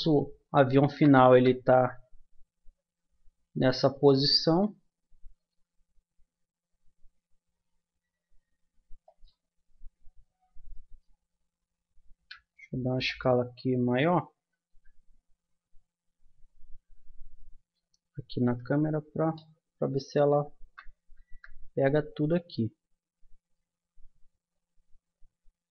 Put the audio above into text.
O avião final ele está nessa posição. Deixa eu dar uma escala aqui maior. Aqui na câmera para ver se ela pega tudo aqui.